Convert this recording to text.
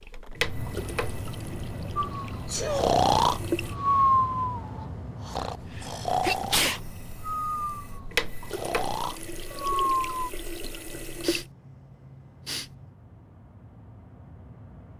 (no speech)